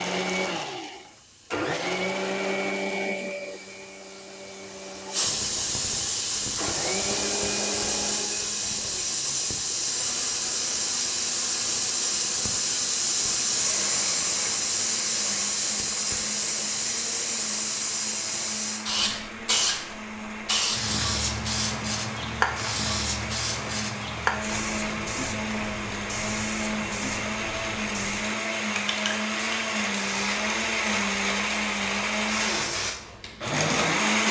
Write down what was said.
(no speech)